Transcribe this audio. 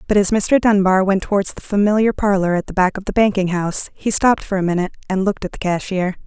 But as Mr. Dunbar went towards the familiar parlor at the back of the banking house, he stopped for a minute and looked at the cashier.